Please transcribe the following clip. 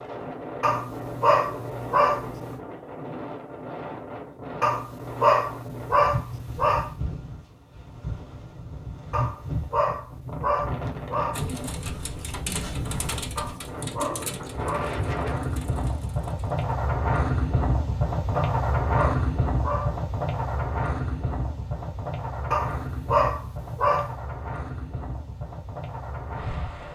(no speech)